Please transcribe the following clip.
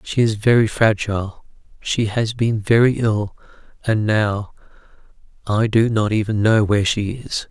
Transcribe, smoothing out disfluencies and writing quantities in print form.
She is very fragile. She has been very ill, and now I do not even know where she is.